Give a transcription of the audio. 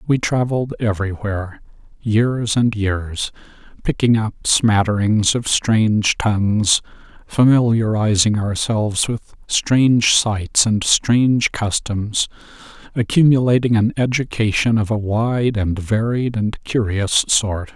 We traveled everywhere, years and years, picking up smatterings of strange tongues, familiarizing ourselves with strange sights and strange customs, accumulating an education of a wide and varied and curious sort.